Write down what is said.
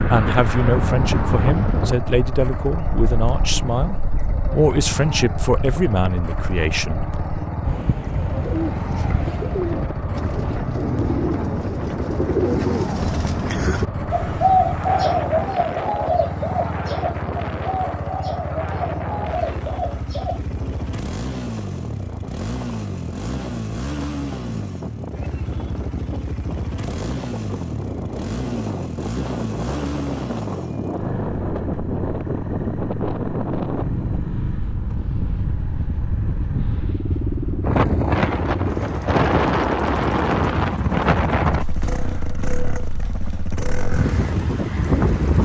"And have you no friendship for him?" said Lady Delacour, with an arch smile. "Or is friendship for every man in the creation?"